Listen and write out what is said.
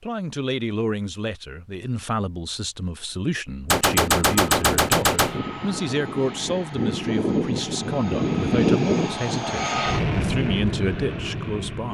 Replying to Lady Loring's letter, The Infallible System of Solution, which she had revealed to her daughter, Mrs. Eyrecourt solved the mystery of the priest's conduct without a moment's hesitation. He threw me into a ditch close by.